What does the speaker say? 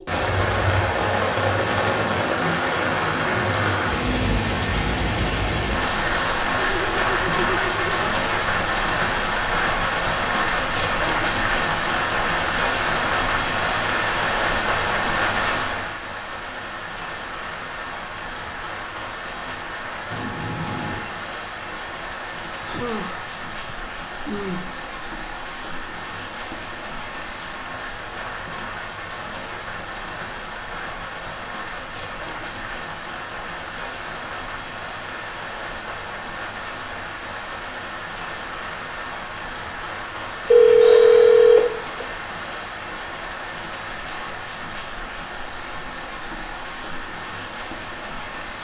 (no speech)